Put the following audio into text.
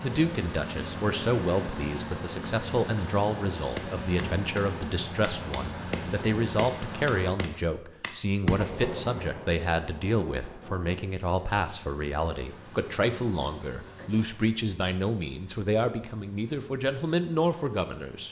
The Duke and Duchess were so well pleased with the successful and droll result of the adventure of the Distressed One, that they resolved to carry on the joke, seeing what a fit subject they had to deal with for making it all pass for reality. A trifle longer. Loose breeches by no means, for they are becoming neither for gentlemen nor for governors.